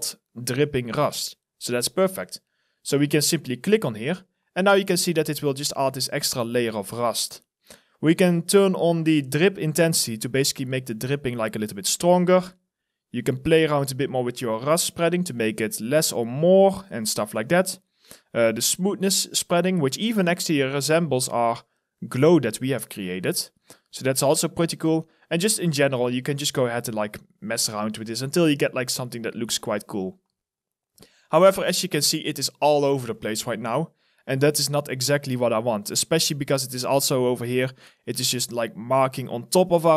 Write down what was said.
dripping Rust. So that's perfect. So we can simply click on here, and now you can see that it will just add this extra layer of Rust. We can turn on the drip intensity to basically make the dripping like a little bit stronger. You can play around a bit more with your Rust spreading to make it less or more and stuff like that. The smoothness spreading, which even actually resembles our glow that we have created. So that's also pretty cool. And just in general, you can just go ahead and like mess around with this until you get like something that looks quite cool. However, as you can see, it is all over the place right now. And that is not exactly what I want, especially because it is also over here. It is just like marking on top of our